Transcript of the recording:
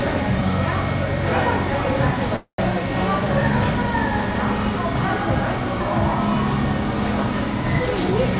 (no speech)